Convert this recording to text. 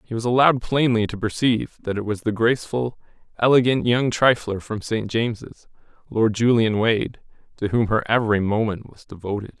He was allowed plainly to perceive that it was the graceful, elegant young trifler from St. James's, Lord Julian Wade, to whom her every moment was devoted.